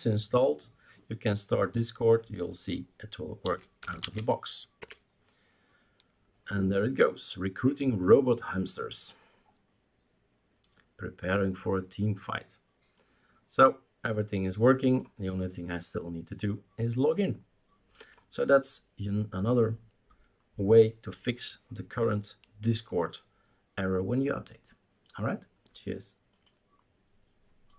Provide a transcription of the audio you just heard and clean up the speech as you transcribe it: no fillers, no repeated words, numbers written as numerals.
installed, you can start Discord. You'll see it will work out of the box. And there it goes, recruiting robot hamsters, preparing for a team fight. So everything is working. The only thing I still need to do is log in. So that's another way to fix the current Discord error when you update. All right, cheers.